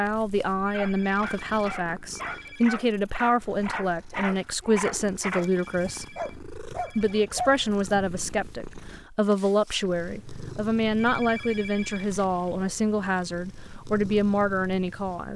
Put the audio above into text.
The eye, and the mouth of Halifax indicated a powerful intellect and an exquisite sense of the ludicrous. But the expression was that of a skeptic, of a voluptuary, of a man not likely to venture his all on a single hazard, or to be a martyr in any cause.